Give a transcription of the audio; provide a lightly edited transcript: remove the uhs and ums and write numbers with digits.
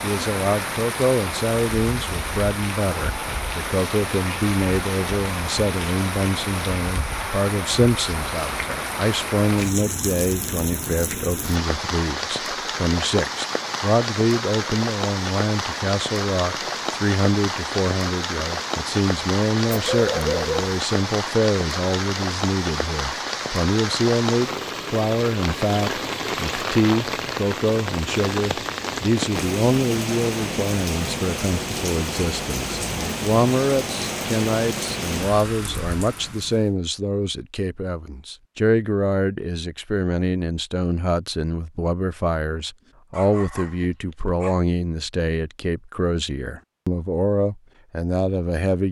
is allowed cocoa and sardines with bread and butter. The cocoa can be made over in acetylene Bunsen burner, part of Simpson's outfit. Ice forming midday, 25th, opened with leads. 26th, Rod lead opened along land to Castle Rock, 300 to 400 yards. It seems more and more certain that a very simple fare is all that is needed here. Plenty of seal meat, flour and fat, with tea, cocoa, and sugar. These are the only real requirements for a comfortable existence. Womerets, kenites, and lavas are much the same as those at Cape Evans. Jerry Garrard is experimenting in stone huts and with blubber fires, all with a view to prolonging the stay at Cape Crozier of Oro and that of a heavy